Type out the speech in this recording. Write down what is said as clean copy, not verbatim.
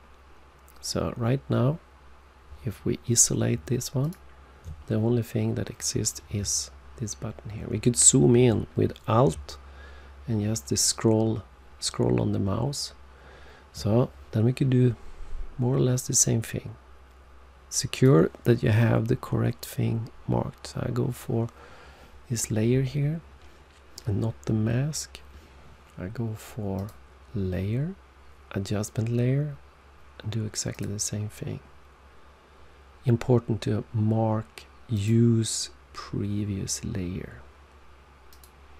So right now, if we isolate this one, the only thing that exists is this button here. We could zoom in with Alt and just scroll on the mouse. So then we could do more or less the same thing. Secure that you have the correct thing marked. So I go for this layer here and not the mask. I go for layer, adjustment layer, and do exactly the same thing. Important to mark use previous layer.